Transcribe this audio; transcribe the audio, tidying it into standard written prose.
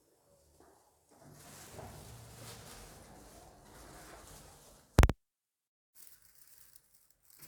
(no speech)